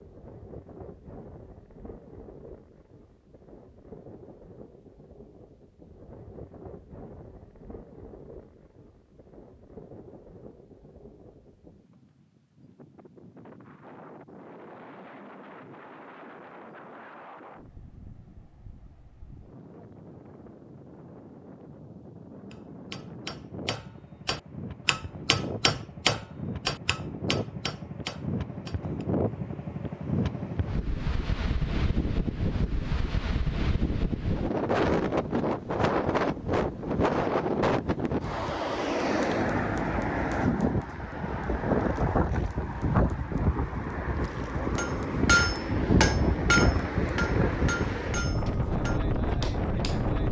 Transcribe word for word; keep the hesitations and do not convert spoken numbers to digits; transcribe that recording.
(no speech)